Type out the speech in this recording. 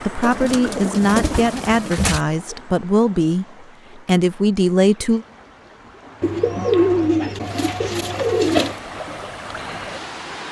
The property is not yet advertised, but will be, and if we delay too